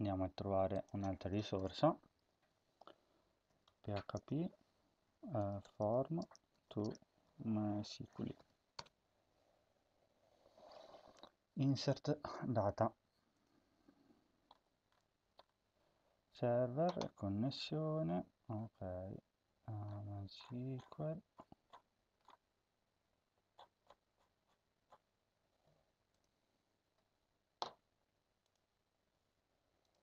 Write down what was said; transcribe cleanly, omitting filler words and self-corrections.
andiamo a trovare un'altra risorsa, php form to MySQL, insert data, server, connessione, ok, MySQL,